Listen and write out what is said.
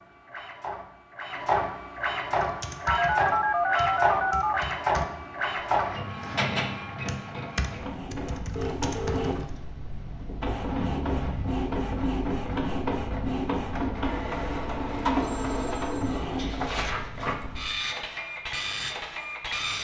(no speech)